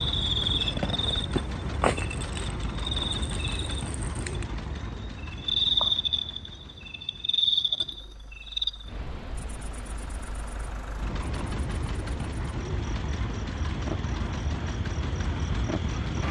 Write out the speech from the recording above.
(no speech)